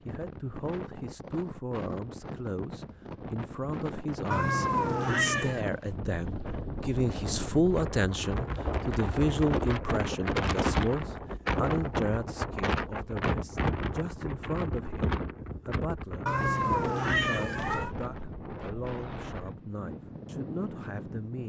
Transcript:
He had to hold his two forearms close in front of his eyes and stare at them, giving his full attention to the visual impression of the smooth, uninjured skin of the wrist. Just in front of him, a butler stood prepared to duck a long, sharp knife. It should not have the meaning